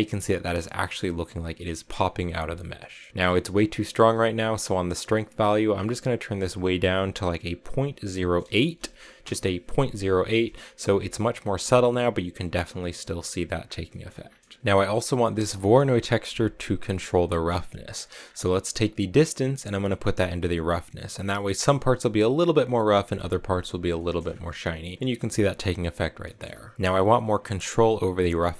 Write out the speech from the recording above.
you can see that is actually looking like it is popping out of the mesh. Now it's way too strong right now, so on the strength value, I'm just going to turn this way down to like a 0.08, just a 0.08, so it's much more subtle now, but you can definitely still see that taking effect. Now I also want this Voronoi texture to control the roughness. So let's take the distance and I'm going to put that into the roughness. And that way some parts will be a little bit more rough and other parts will be a little bit more shiny. And you can see that taking effect right there. Now I want more control over the roughness.